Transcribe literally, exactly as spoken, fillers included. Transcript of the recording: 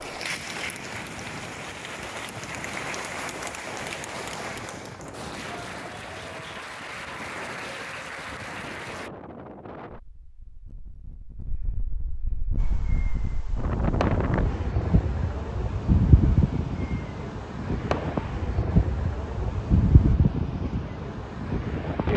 (no speech)